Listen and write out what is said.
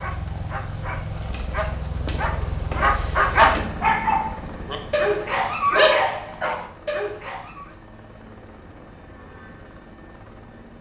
(no speech)